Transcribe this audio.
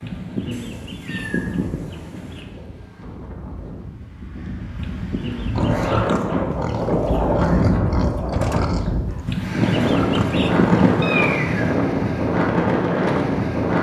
(no speech)